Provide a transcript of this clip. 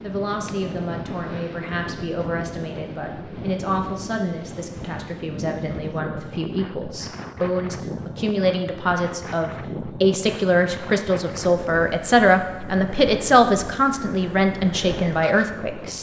The velocity of the mud torrent may perhaps be overestimated, but in its awful suddenness this catastrophe was evidently one with few equals. Bones, accumulating deposits of acicular crystals of sulfur, etc., and the pit itself is constantly rent and shaken by earthquakes.